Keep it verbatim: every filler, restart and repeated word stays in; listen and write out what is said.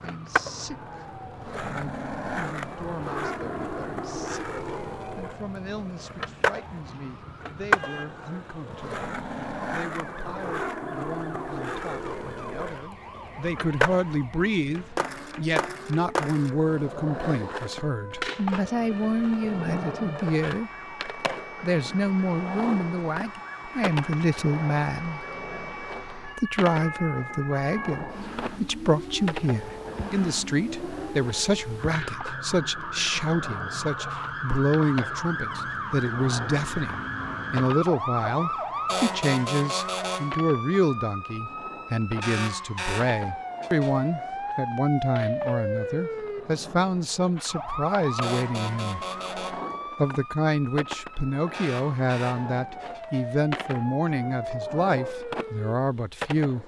I'm sick. My dormouse very, very sick. And from an illness which frightens me. They were uncomfortable. They were piled one on top of the other. They could hardly breathe, yet not one word of complaint was heard. But I warn you, my little dear, there's no more room in the wagon. I am the little man, the driver of the wagon which brought you here. In the street, there was such racket, such shouting, such blowing of trumpets, that it was deafening. In a little while, he changes into a real donkey and begins to bray. Everyone, at one time or another, has found some surprise awaiting him, of the kind which Pinocchio had on that eventful morning of his life. There are but few.